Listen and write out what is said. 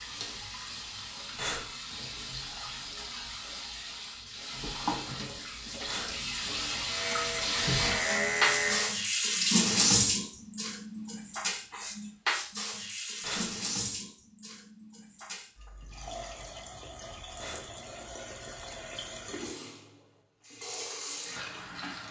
(no speech)